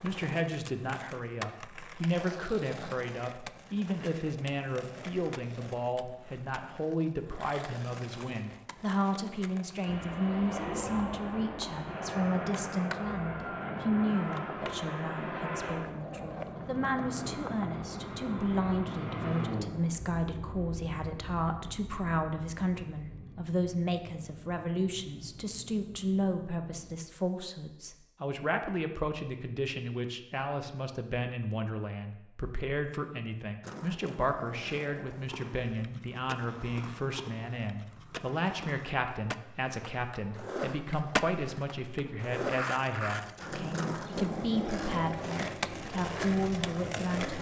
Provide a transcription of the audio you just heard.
Mr. Hedges did not hurry up. He never could have hurried up, even if his manner of fielding the ball had not wholly deprived him of his wind. The heart-appealing strains of the music seemed to reach him as from a distant land. He knew that Chauvelin had spoken the truth. The man was too earnest, too blindly devoted to the misguided cause he had at heart, too proud of his countrymen, of those makers of revolutions, to stoop to low, purposeless falsehoods. I was rapidly approaching the condition in which Alice must have been in Wonderland, prepared for anything. Mr. Barker shared with Mr. Benyon the honor of being first man in. The Latchmere captain, as a captain, had become quite as much a figurehead as I had. To be prepared for it, to have all her wits about her,